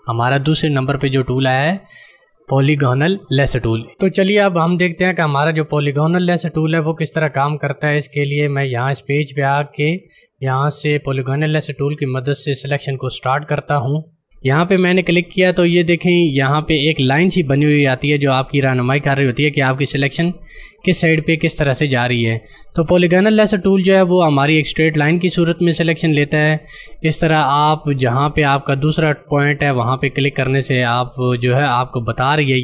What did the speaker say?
हमारा दूसरे नंबर पे जो टूल आया है पॉलीगोनल लेस टूल। तो चलिए अब हम देखते हैं कि हमारा जो पॉलीगोनल लेस टूल है वो किस तरह काम करता है। इसके लिए मैं यहाँ इस पेज पे आके यहाँ से पॉलीगोनल लेस टूल की मदद से सिलेक्शन को स्टार्ट करता हूँ। यहाँ पे मैंने क्लिक किया तो ये देखें यहाँ पे एक लाइन सी बनी हुई आती है जो आपकी रहनुमाई कर रही होती है कि आपकी सिलेक्शन किस साइड पे किस तरह से जा रही है। तो पॉलीगोनल लेस टूल जो है वो हमारी एक स्ट्रेट लाइन की सूरत में सिलेक्शन लेता है। इस तरह आप जहाँ पे आपका दूसरा पॉइंट है वहाँ पे क्लिक करने से आप जो है आपको बता रही है